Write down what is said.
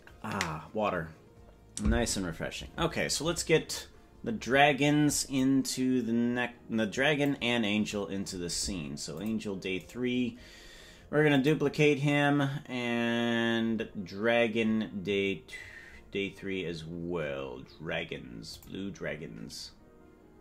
Ah, water. Nice and refreshing. Okay, so let's get the dragons into the dragon and Angel into the scene. So Angel day 3, we're gonna duplicate him, and Dragon day 3 as well. Dragons, blue dragons.